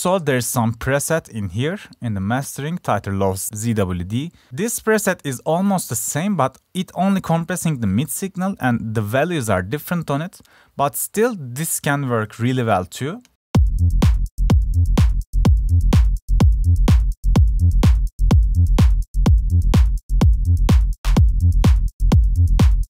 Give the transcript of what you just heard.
So there's some preset in here in the mastering, Tighter Lows ZWD. This preset is almost the same, but it only compressing the mid signal and the values are different on it. But still, this can work really well too.